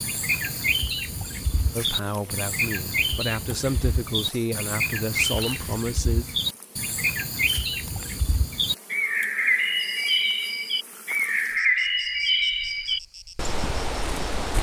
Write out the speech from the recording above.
no power without me. But after some difficulty and after their solemn promises,